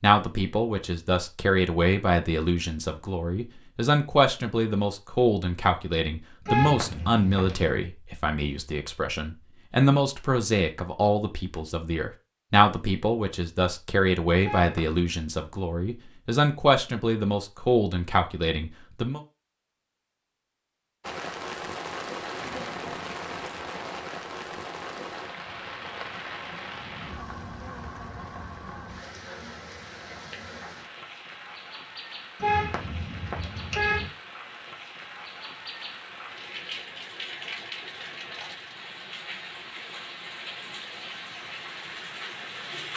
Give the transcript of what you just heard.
Now the people which is thus carried away by the illusions of glory is unquestionably the most cold and calculating, the most unmilitary, if I may use the expression, and the most prosaic of all the peoples of the earth. Now the people which is thus carried away by the illusions of glory is unquestionably the most cold and calculating, the most